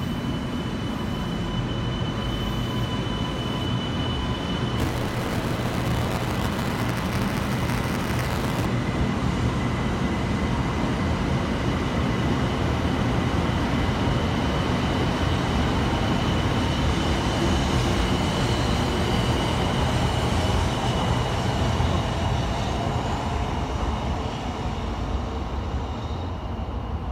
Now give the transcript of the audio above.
(no speech)